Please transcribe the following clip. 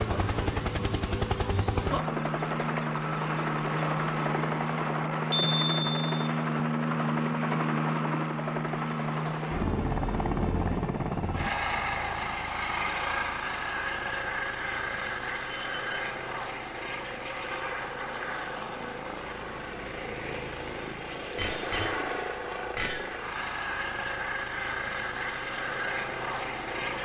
(no speech)